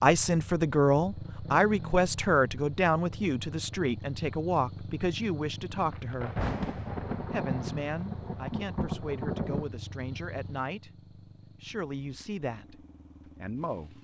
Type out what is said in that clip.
I send for the girl. I request her to go down with you to the street and take a walk, because you wish to talk to her. Heavens, man, I can't persuade her to go with a stranger at night. Surely you see that. And Mo,